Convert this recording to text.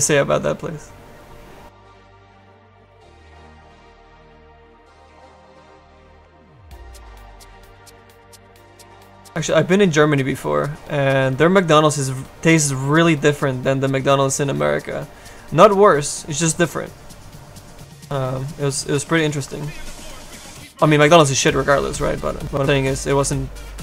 say about that place? Actually, I've been in Germany before, and their McDonald's tastes really different than the McDonald's in America. Not worse, it's just different. It was pretty interesting. I mean, McDonald's is shit regardless, right? But what I'm saying is, it wasn't